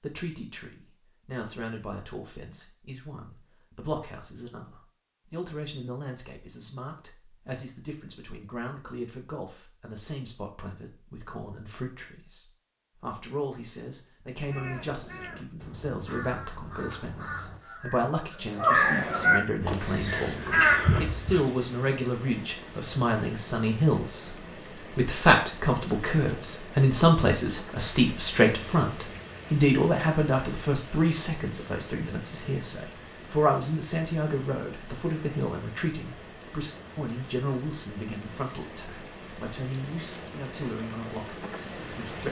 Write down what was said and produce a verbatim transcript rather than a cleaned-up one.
The treaty tree, now surrounded by a tall fence, is one. The blockhouse is another. The alteration in the landscape is as marked as is the difference between ground cleared for golf and the same spot planted with corn and fruit trees. After all, he says, they came only just as the Cubans themselves were about to conquer the Spaniards, and by a lucky chance received the surrender and then claimed all. It still was an irregular ridge of smiling, sunny hills, with fat, comfortable curves, and in some places a steep, straight front. Indeed, all that happened after the first three seconds of those three minutes is hearsay, for I was in the Santiago Road, at the foot of the hill, and retreating. Brisk morning, General Wilson began the frontal attack by turning loose the artillery on a blockhouse, which threatened